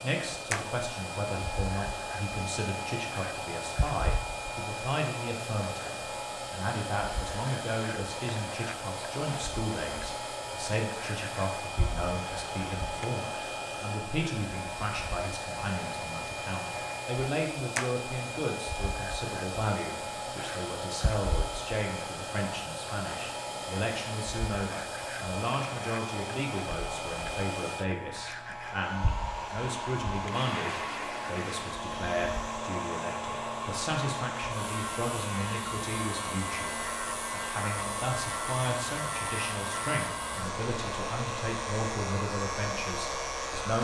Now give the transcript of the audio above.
Next, to the question of whether he considered Chichikov to be a spy, he replied in the affirmative, and added that as long ago as his and Chichikov's joint school days, the said Chichikov had been known as Stephen Former, and repeatedly been thrashed by his companions on that account. They were laden with European goods to a considerable value, which they were to sell or exchange with the French and Spanish. The election was soon over, and a large majority of legal votes were in favour of Davis, and, most grudgingly demanded, Davis was declared duly elected. The satisfaction of these brothers in iniquity was mutual, and having thus acquired so much additional strength and ability to undertake more formidable adventures, is known